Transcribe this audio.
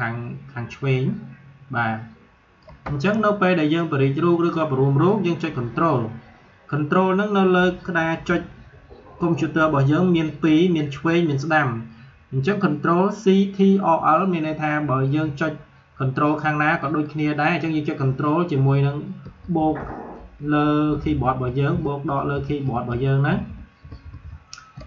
khang chuối bà chẳng nó pe đại dương bari ru rồi có brum rút dương chơi control nó lơ đa cho computer bảo dương miền pí miền chuối miền đam chẳng control CTRL miền này tha bảo dương cho control khang ná có đôi kia đá chẳng như cho control chỉ mùi nó bột lơ khi bọt bảo dương bột đỏ lơ khi bọt bảo dương đó